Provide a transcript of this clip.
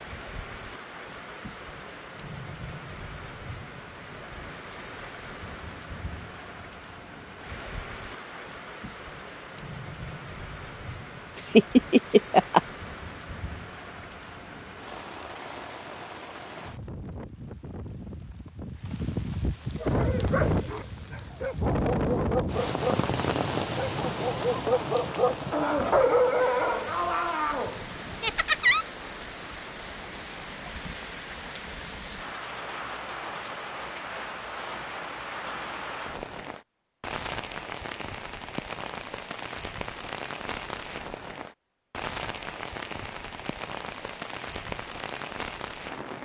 (no speech)